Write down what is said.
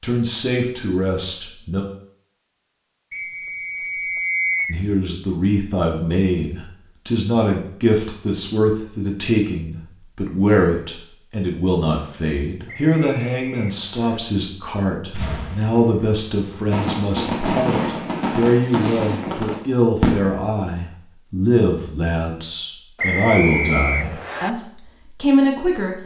Turn safe to rest. No. Here's the wreath I've made. 'Tis not a gift that's worth the taking, but wear it, and it will not fade. Here the hangman stops his cart. Now the best of friends must part. Fare you well, for ill fare I. Live, lads, and I will die. Came in a quicker